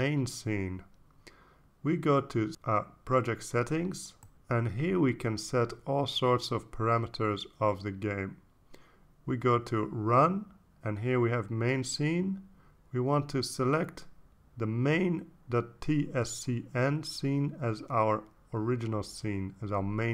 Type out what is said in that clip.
main scene. We go to project settings, and here we can set all sorts of parameters of the game. We go to run, and here we have main scene. We want to select the main.tscn scene as our original scene, as our main